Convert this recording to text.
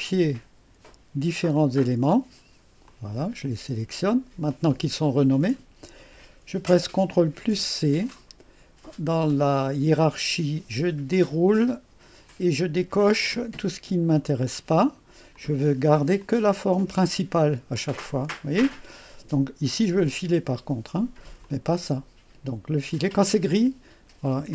copier différents éléments. Voilà, je les sélectionne. Maintenant qu'ils sont renommés, je presse CTRL+C. Dans la hiérarchie, je déroule et je décoche tout ce qui ne m'intéresse pas. Je veux garder que la forme principale à chaque fois. Vous voyez? Donc ici, je veux le filet par contre, hein, mais pas ça. Donc le filet, quand c'est gris, voilà.